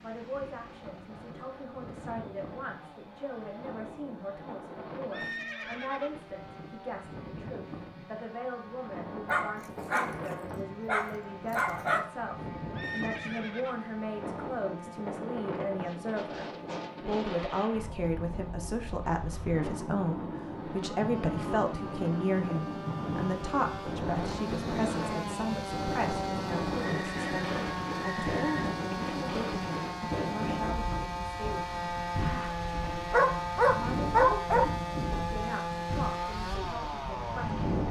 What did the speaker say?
By the boy's actions, Mr. Tulkinghorn decided at once that Joe had never seen Hortense before, and that instant he guessed the truth, that the veiled woman who was wanted to speak to him was really Lady Dedlock herself, and that she had worn her maid's clothes to mislead any observer. Goldwood always carried with him a social atmosphere of his own, which everybody felt who came near him, and the talk which Bathsheba's presence had somewhat suppressed was now fully suspended, and his own